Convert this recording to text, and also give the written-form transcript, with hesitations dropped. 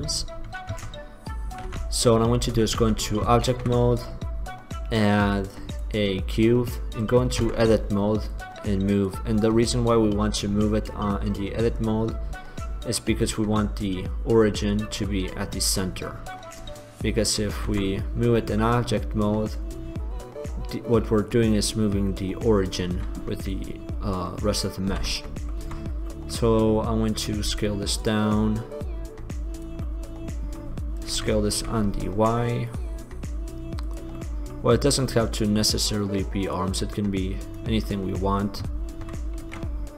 So what I want you to do is go into object mode, add a cube, and go into edit mode and move. And the reason why we want to move it in the edit mode is because we want the origin to be at the center. Because if we move it in object mode, what we're doing is moving the origin with the rest of the mesh. So I want to scale this down, scale this on the Y. Well, it doesn't have to necessarily be arms, it can be anything we want.